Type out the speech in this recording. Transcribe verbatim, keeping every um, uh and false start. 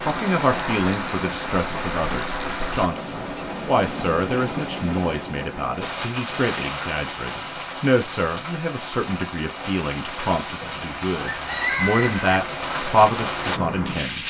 Talking of our feeling for the distresses of others. Johnson. Why, sir, there is much noise made about it, but it is greatly exaggerated. No, sir, we have a certain degree of feeling to prompt us to do good. More than that, Providence does not intend.